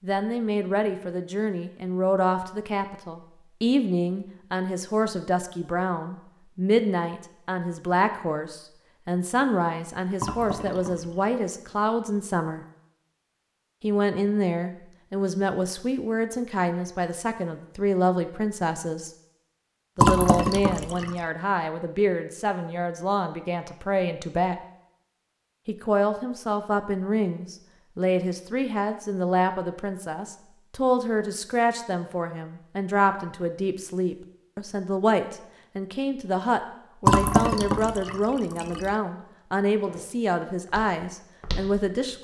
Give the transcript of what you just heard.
Then they made ready for the journey and rode off to the capital. Evening on his horse of dusky brown, midnight on his black horse, and sunrise on his horse that was as white as clouds in summer. He went in there, and was met with sweet words and kindness by the second of the 3 lovely princesses. The little old man, 1 yard high, with a beard 7 yards long, began to pray and to bet. He coiled himself up in rings, laid his 3 heads in the lap of the princess, told her to scratch them for him, and dropped into a deep sleep. Said the white, and came to the hut, where they found their brother groaning on the ground, unable to see out of his eyes, and with a dish